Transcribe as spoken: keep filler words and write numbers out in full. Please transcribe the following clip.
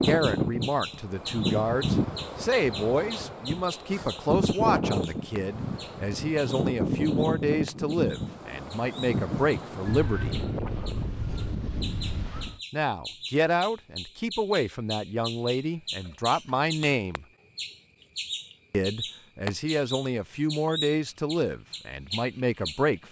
Garrett remarked to the two guards, "Say, boys, you must keep a close watch on the kid, as he has only a few more days to live, and might make a break for liberty. Now, get out and keep away from that young lady, and drop my name, kid, as he has only a few more days to live, and might make a break